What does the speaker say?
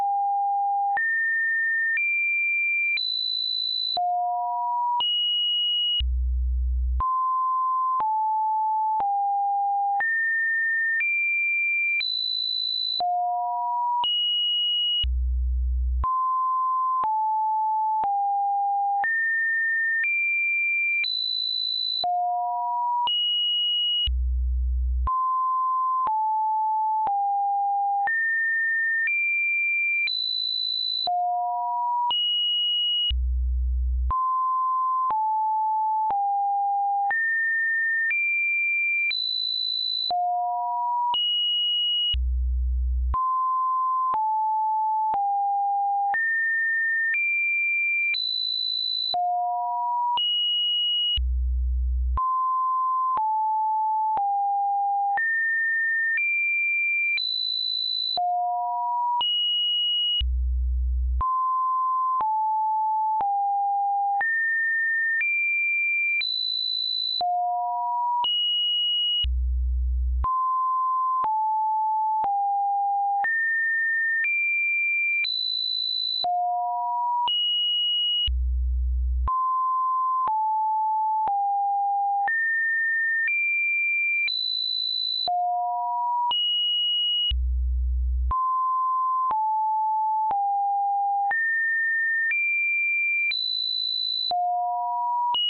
(no speech)